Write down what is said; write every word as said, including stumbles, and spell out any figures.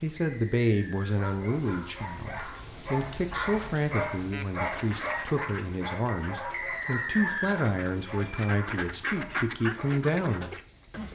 He said the babe was an unruly child, and kicked so frantically when the priest took her in his arms that two flat irons were tied to its feet to keep them down.